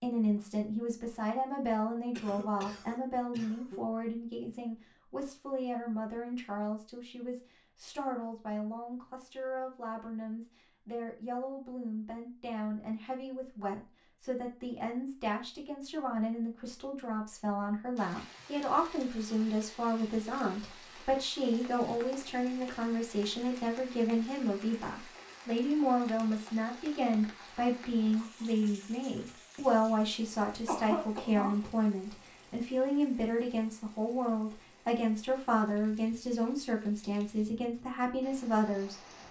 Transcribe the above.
In an instant he was beside Emma Bell, and they drove off, Emma Bell leaning forward and gazing wistfully at her mother and Charles, till she was startled by a long cluster of laburnums, their yellow bloom bent down and heavy with wet, so that the ends dashed against her bonnet and the crystal drops fell on her lap. He had often presumed as far with his aunt, but she, though always turning the conversation, had never given him a rebuff. Lady Morville must not begin by being lady's maid. Well, why she sought to stifle care and employment, and feeling embittered against the whole world, against her father, against his own circumstances, against the happiness of others,